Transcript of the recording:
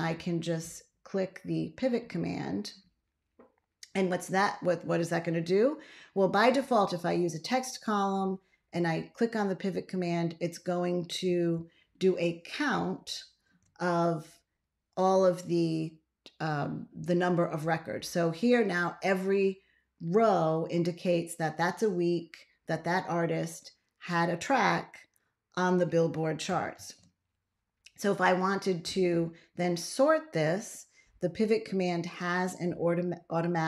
I can just click the pivot command. And what is that going to do? Well, by default, if I use a text column and I click on the pivot command, it's going to do a count of all of the number of records. So here now, every row indicates that that's a week that that artist had a track on the Billboard charts. So if I wanted to then sort this, the pivot command has an automatic